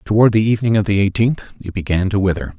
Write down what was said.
Toward the evening of the 18th, it began to wither.